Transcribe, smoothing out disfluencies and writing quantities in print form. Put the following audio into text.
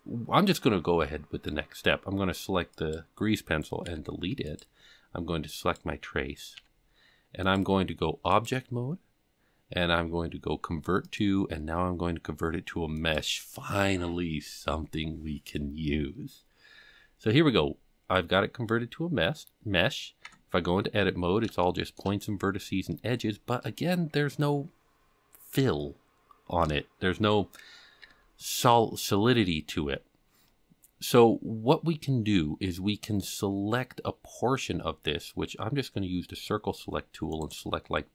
I'm just going to go ahead with the next step. I'm going to select the grease pencil and delete it. I'm going to select my trace, and I'm going to go object mode, and I'm going to go convert to, and now I'm going to convert it to a mesh. Finally, something we can use. So here we go. I've got it converted to a mesh. If I go into edit mode, it's all just points and vertices and edges, but again, there's no fill on it. There's no solidity to it. So what we can do is we can select a portion of this, which I'm just going to use the circle select tool and select like